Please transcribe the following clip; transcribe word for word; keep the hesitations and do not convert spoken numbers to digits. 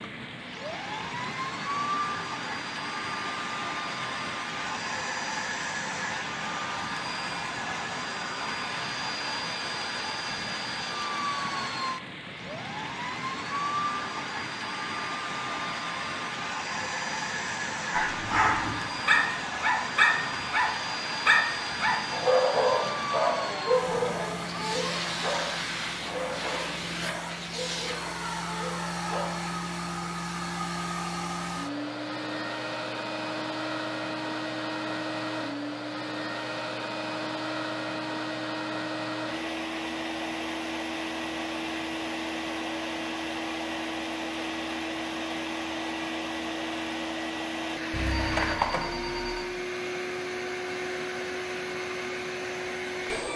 (no speech)